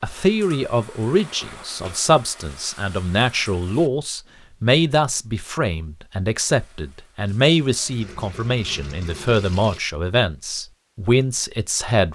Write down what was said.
A theory of origins, of substance, and of natural laws may thus be framed and accepted, and may receive confirmation in the further march of events, whence its head